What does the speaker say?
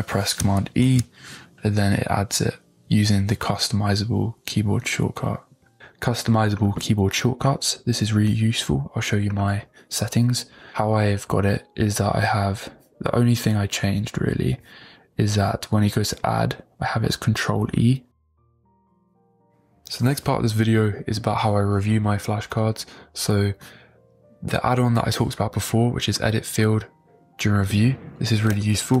I press Command E, and then it adds it using the customizable keyboard shortcut. Customizable keyboard shortcuts, this is really useful. I'll show you my settings. How I have got it is that I have, the only thing I changed really is that when it goes to add, I have it as Control E. So the next part of this video is about how I review my flashcards. So the add-on that I talked about before, which is Edit Field during review, this is really useful.